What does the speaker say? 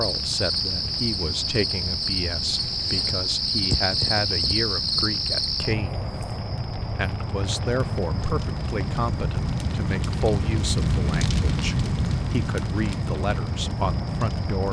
Carl said that he was taking a BS because he had had a year of Greek at Cain and was therefore perfectly competent to make full use of the language. He could read the letters on the front door